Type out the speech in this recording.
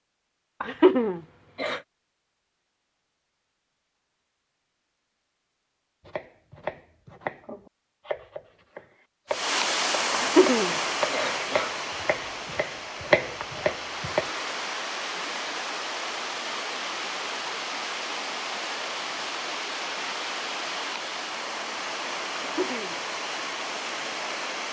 (no speech)